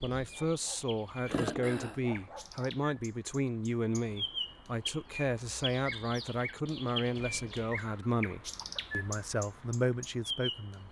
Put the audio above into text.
When I first saw how it was going to be, how it might be between you and me, I took care to say outright that I couldn't marry unless a girl had money. Myself, the moment she had spoken them.